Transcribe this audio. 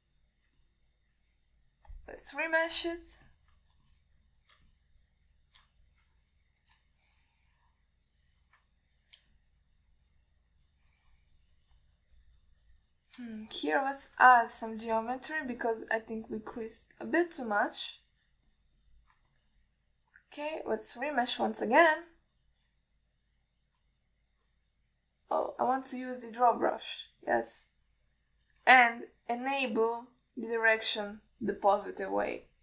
with 3 meshes. Here let's add some geometry because I think we creased a bit too much. Okay, let's remesh once again. Oh, I want to use the draw brush, yes. And enable the direction the positive way.